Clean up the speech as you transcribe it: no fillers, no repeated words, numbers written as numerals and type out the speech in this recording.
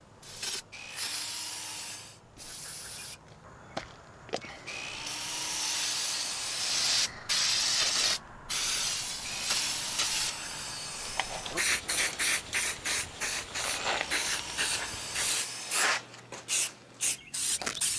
(no speech)